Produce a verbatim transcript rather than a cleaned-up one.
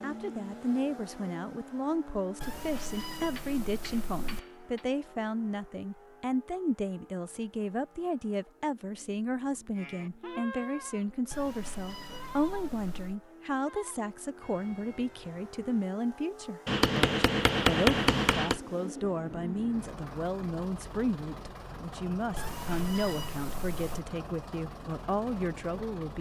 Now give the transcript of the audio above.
After that, the neighbors went out with long poles to fish in every ditch and pond, but they found nothing. And then Dame Ilse gave up the idea of ever seeing her husband again, and very soon consoled herself, only wondering how the sacks of corn were to be carried to the mill in future. They opened the fast-closed door by means of the well-known spring root, which you must on no account forget to take with you, or all your trouble will be